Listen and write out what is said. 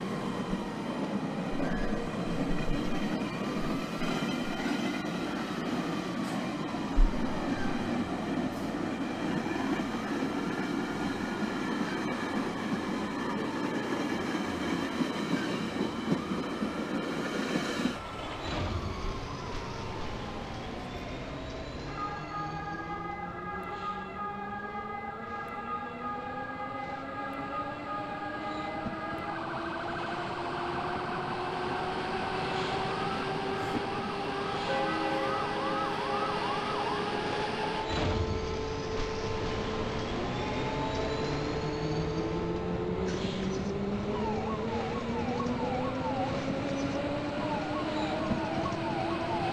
(no speech)